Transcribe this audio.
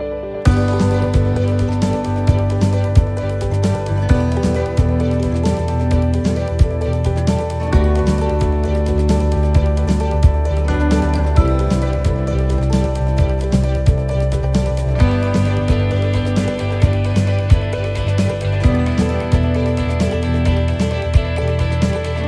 (no speech)